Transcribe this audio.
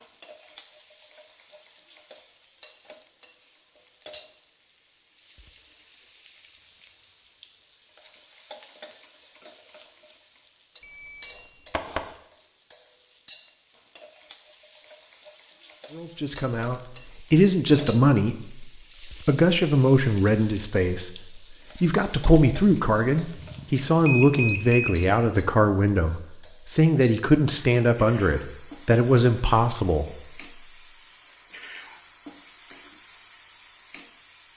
Will's just come out. It isn't just the money. A gush of emotion reddened his face. "You've got to pull me through, Cargan." He saw him looking vaguely out of the car window, saying that he couldn't stand up under it, that it was impossible.